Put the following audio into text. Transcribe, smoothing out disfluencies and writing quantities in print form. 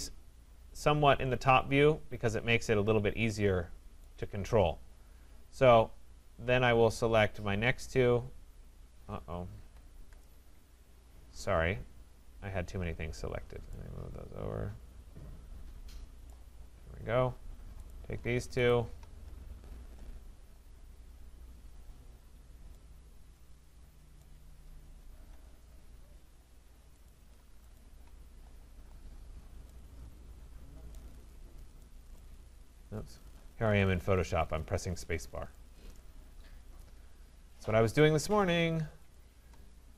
somewhat in the top view because it makes it a little bit easier to control. So then I will select my next two. Sorry, I had too many things selected. Let me move those over. There we go. Take these two. Oops. Here I am in Photoshop. I'm pressing spacebar. That's what I was doing this morning.